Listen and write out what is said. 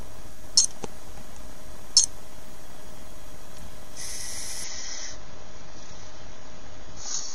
(no speech)